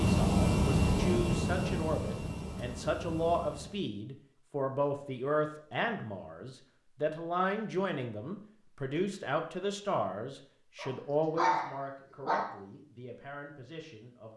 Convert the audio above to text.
solve was to choose such an orbit and such a law of speed for both the Earth and Mars that a line joining them, produced out to the stars, should always mark correctly the apparent position of